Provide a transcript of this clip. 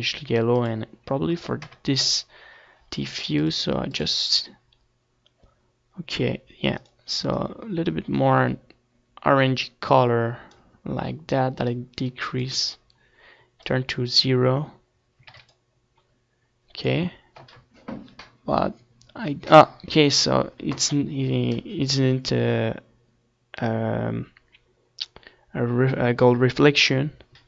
yellow, and probably for this diffuse, so I just so a little bit more orangey color like that I decrease, turn to 0. Okay, but okay, so it isn't a gold reflection,